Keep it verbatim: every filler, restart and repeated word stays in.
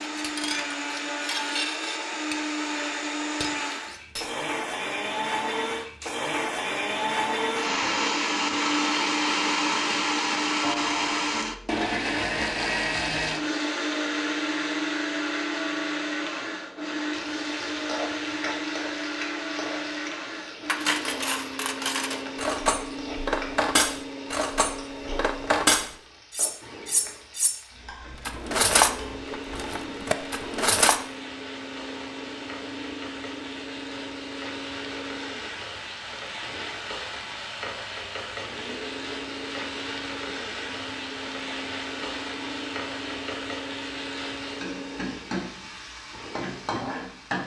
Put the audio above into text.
(no speech)